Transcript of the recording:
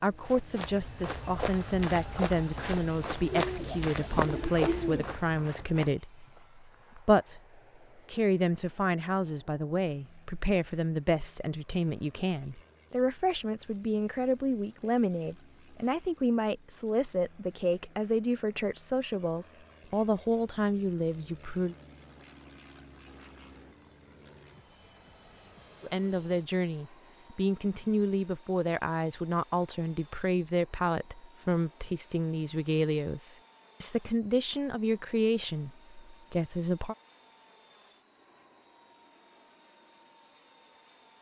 Our courts of justice often send back condemned criminals to be executed upon the place where the crime was committed, but carry them to fine houses by the way. Prepare for them the best entertainment you can. The refreshments would be incredibly weak lemonade, and I think we might solicit the cake as they do for church sociables. All the whole time you live, you end of their journey, being continually before their eyes, would not alter and deprave their palate from tasting these regalios. It's the condition of your creation. Death is a part